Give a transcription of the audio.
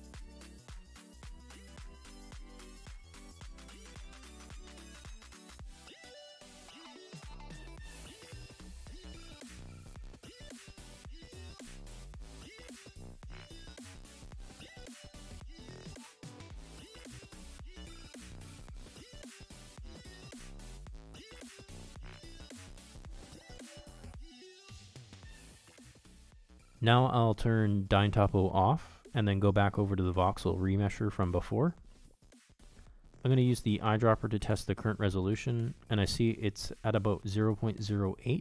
Now I'll turn DynTopo off and then go back over to the voxel remesher from before. I'm going to use the eyedropper to test the current resolution, and I see it's at about 0.08.